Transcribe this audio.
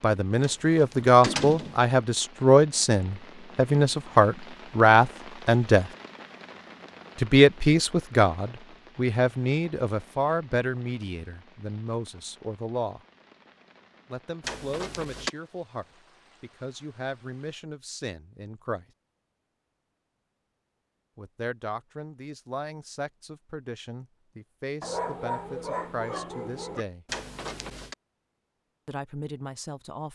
By the ministry of the gospel I have destroyed sin, heaviness of heart, wrath, and death. To be at peace with God, we have need of a far better mediator than Moses or the law. Let them flow from a cheerful heart, because you have remission of sin in Christ. With their doctrine, these lying sects of perdition deface the benefits of Christ to this day. That I permitted myself to offer